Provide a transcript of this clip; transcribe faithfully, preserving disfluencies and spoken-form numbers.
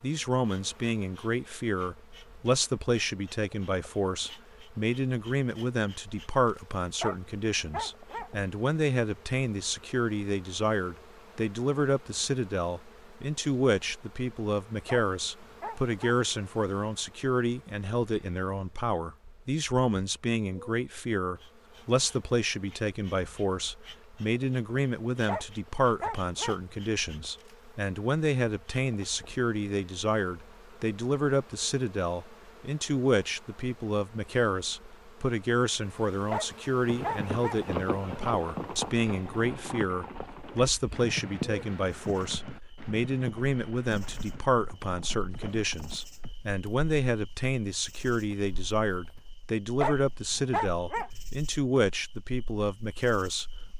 These Romans, being in great fear, lest the place should be taken by force, made an agreement with them to depart upon certain conditions. And when they had obtained the security they desired, they delivered up the citadel, into which the people of Machaerus put a garrison for their own security, and held it in their own power. These Romans, being in great fear, lest the place should be taken by force, made an agreement with them to depart upon certain conditions. And when they had obtained the security they desired, they delivered up the citadel, into which the people of Machaerus put a garrison for their own security, and held it in their own power. Being in great fear, lest the place should be taken by force, made an agreement with them to depart upon certain conditions. And when they had obtained the security they desired, they delivered up the citadel, into which the people of Machaerus